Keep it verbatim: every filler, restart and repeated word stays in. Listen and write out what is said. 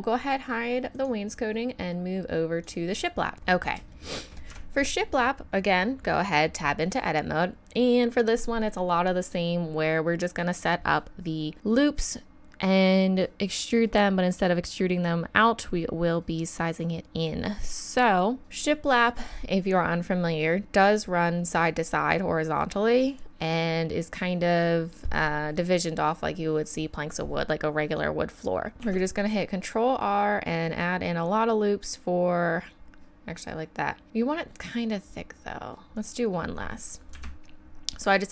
Go ahead, hide the wainscoting and move over to the shiplap. Okay. For shiplap, again, go ahead, tab into edit mode. And for this one, it's a lot of the same where we're just gonna set up the loops and extrude them, but instead of extruding them out, we will be sizing it in. So shiplap, if you're unfamiliar, does run side to side horizontally and is kind of uh, divisioned off like you would see planks of wood, like a regular wood floor. We're just gonna hit Control R and add in a lot of loops for, actually I like that. You want it kind of thick though. Let's do one less. So I just